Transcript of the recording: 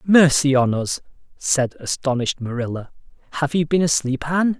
"Mercy on us," said astonished Marilla. "Have you been asleep, Anne?"